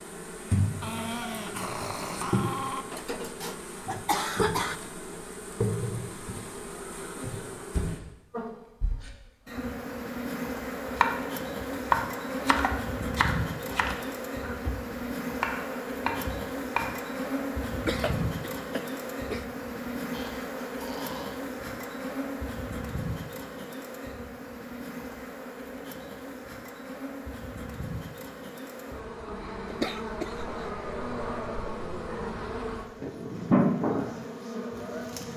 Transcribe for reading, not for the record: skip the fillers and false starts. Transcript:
(no speech)